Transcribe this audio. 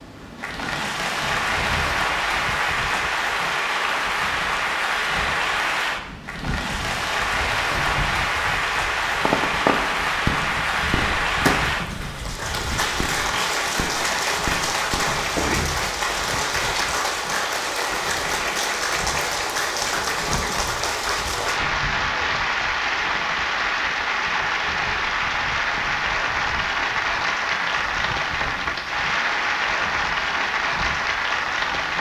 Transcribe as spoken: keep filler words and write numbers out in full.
(no speech)